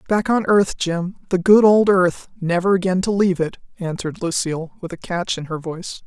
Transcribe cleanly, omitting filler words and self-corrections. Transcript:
"Back on Earth, Jim. The good old Earth. Never again to leave it," answered Lucille, with a catch in her voice.